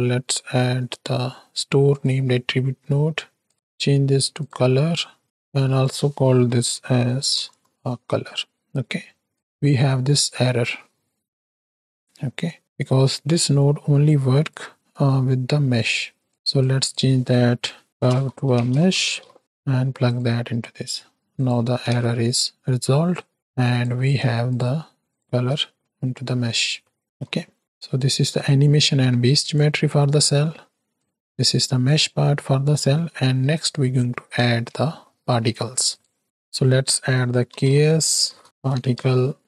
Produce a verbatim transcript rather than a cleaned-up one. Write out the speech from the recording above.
Let's add the store named attribute node, change this to color, and also call this as a color. Okay, we have this error. Okay, because this node only work uh, with the mesh. So let's change that curve to a mesh and plug that into this. Now the error is resolved and we have the color into the mesh. Okay, so this is the animation and base geometry for the cell. This is the mesh part for the cell, and next we're going to add the particles. So let's add the K S particle